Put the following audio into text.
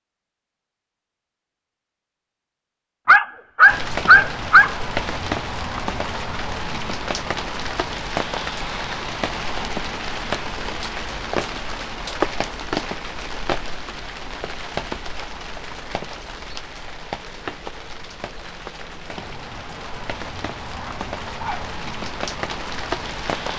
(no speech)